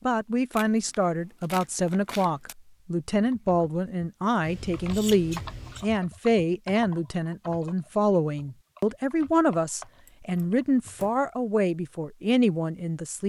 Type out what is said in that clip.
But we finally started about 7 o'clock, Lieutenant Baldwin and I taking the lead, and Fay and Lieutenant Alden following. Every one of us, and ridden far away before anyone in the sleep